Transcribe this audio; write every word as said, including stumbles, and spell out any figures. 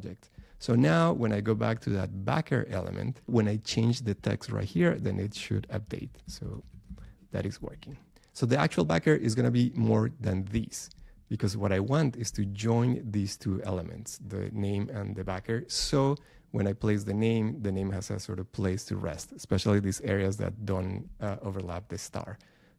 So now when I go back to that backer element, when I change the text right here, then it should update. So that is working. So the actual backer is going to be more than these, because what I want is to join these two elements, the name and the backer. So when I place the name, the name has a sort of place to rest, especially these areas that don't uh, overlap the star.